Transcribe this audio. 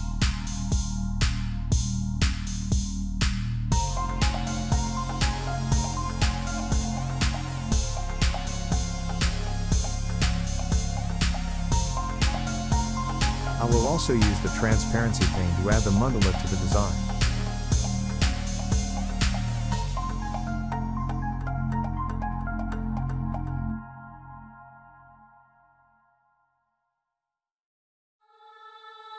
I will also use the transparency paint to add the mandala to the design.